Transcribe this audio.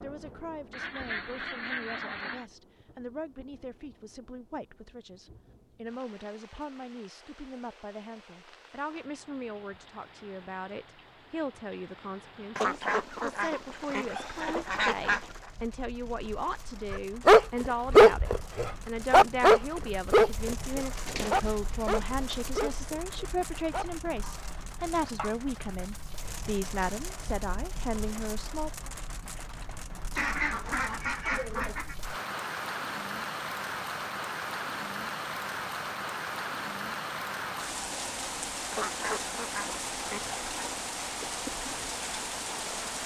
There was a cry of dismay both from Henrietta and the rest, and the rug beneath their feet was simply white with riches. In a moment I was upon my knees, scooping them up by the handful. But I'll get Mr. Millward to talk to you about it. He'll tell you the consequences. He'll set it before you as plain as day, and tell you what you ought to do, and all about it. And I don't doubt he'll be able to convince you innocent. A cold, formal handshake is necessary. She perpetrates an embrace, and that is where we come in. These, madam, said I, handing her a small...